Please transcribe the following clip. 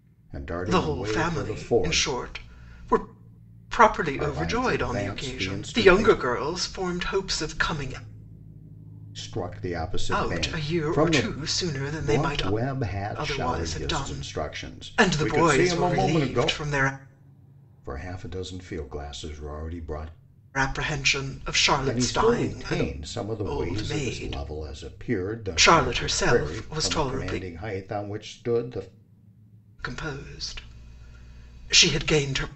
and darting the whole family, in short, were properly overjoyed on the occasion. The younger girls formed hopes of coming struck the opposite out a year or two sooner than they might otherwise have done, and the boys were relieved from their for half a dozen field glasses were already brought apprehension of Charlotte's dying, an old maid. Charlotte herself was tolerably height on which stood the composed. She had gained her